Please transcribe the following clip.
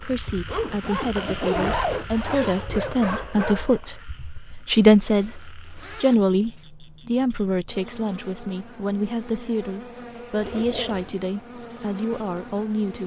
took her seat at the head of the table and told us to stand at the foot. She then said, "Generally, the Emperor takes lunch with me when we have the theater, but he is shy today, as you are all new to